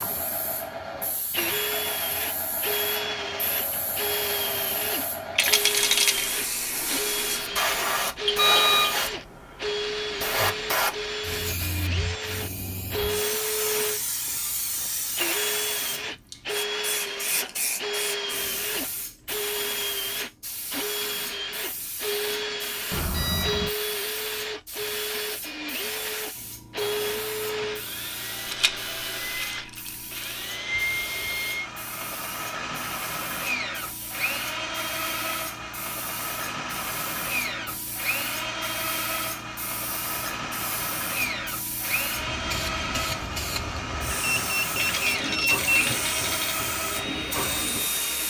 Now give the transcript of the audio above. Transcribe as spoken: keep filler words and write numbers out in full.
(no speech)